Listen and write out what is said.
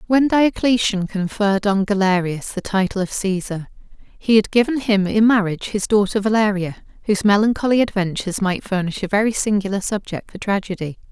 When Diocletian conferred on Galerius the title of Caesar, he had given him in marriage his daughter Valeria, whose melancholy adventures might furnish a very singular subject for tragedy.